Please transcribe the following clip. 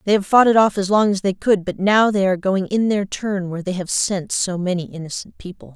They have fought it off as long as they could, but now they are going in their turn where they have sent so many innocent people.